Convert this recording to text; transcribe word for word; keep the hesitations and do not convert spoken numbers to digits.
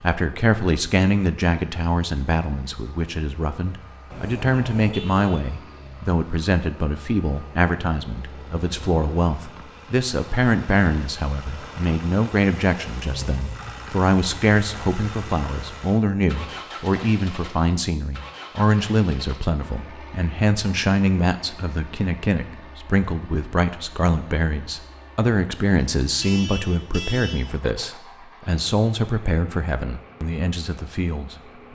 After carefully scanning the jagged towers and battlements with which it is roughened, I determined to make it my way, though it presented but a feeble advertisement of its floral wealth. This apparent barrenness, however, made no great objection just then, for I was scarce hoping for flowers, old or new, or even for fine scenery. Orange lilies are plentiful, and handsome shining mats of the kinnikinnick sprinkled with bright scarlet berries. Other experiences seem but to have prepared me for this, as souls are prepared for heaven from the edges of the fields.